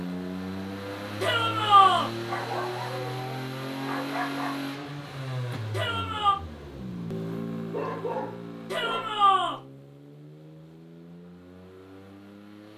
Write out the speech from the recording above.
(no speech)